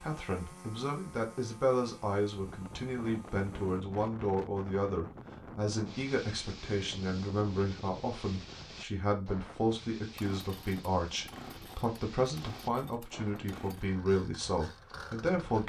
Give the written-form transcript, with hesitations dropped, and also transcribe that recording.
Catherine, observing that Isabella's eyes were continually bent towards one door or the other, as in eager expectation, and remembering how often she had been falsely accused of being arch, thought the present a fine opportunity for being really so, and therefore